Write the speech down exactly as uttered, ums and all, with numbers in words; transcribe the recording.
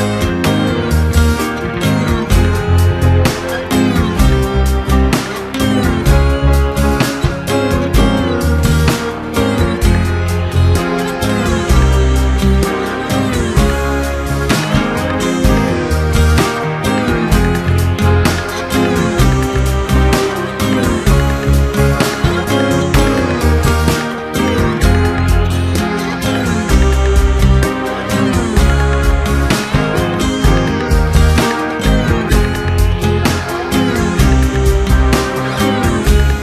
(no speech)